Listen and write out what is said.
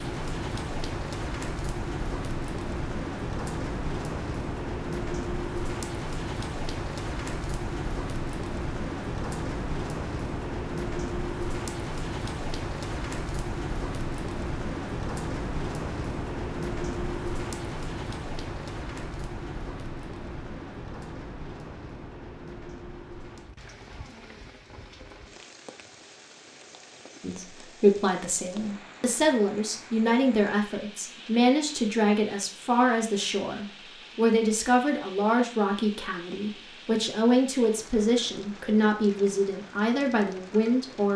replied the sailor. The settlers, uniting their efforts, managed to drag it as far as the shore, where they discovered a large rocky cavity, which, owing to its position, could not be visited either by the wind or